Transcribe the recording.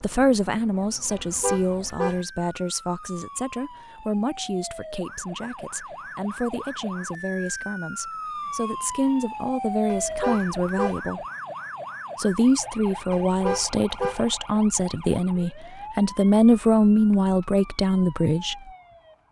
The furs of animals such as seals, otters, badgers, foxes, etc. were much used for capes and jackets, and for the edgings of various garments, so that skins of all the various kinds were valuable. So these three for a while stayed the first onset of the enemy, and the men of Rome meanwhile brake down the bridge,